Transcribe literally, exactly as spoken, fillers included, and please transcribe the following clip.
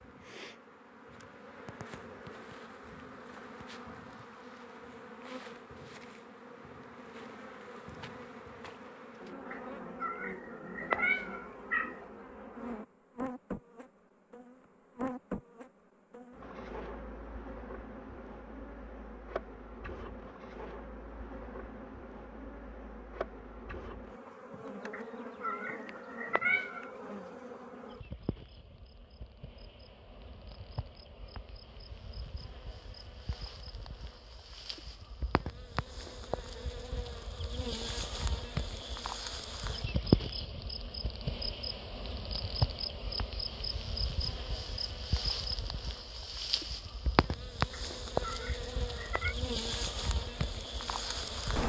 (no speech)